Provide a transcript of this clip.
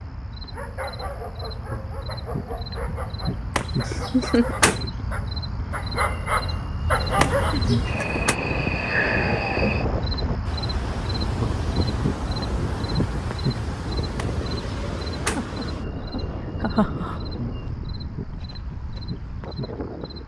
(no speech)